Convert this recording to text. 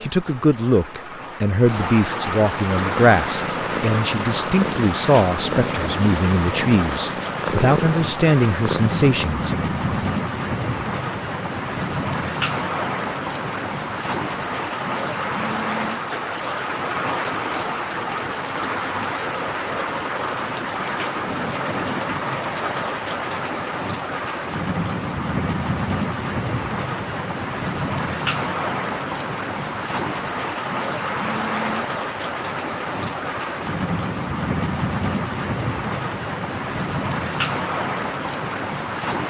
She took a good look and heard the beasts walking on the grass, and she distinctly saw specters moving in the trees, without understanding her sensations.